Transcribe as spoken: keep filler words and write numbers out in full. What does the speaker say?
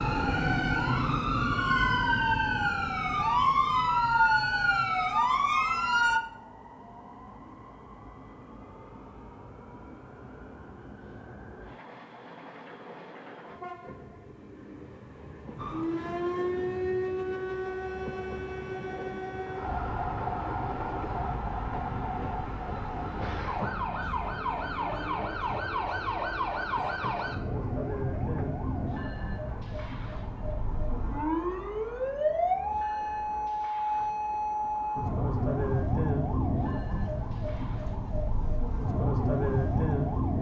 Sposta vedete? Sposta vedete?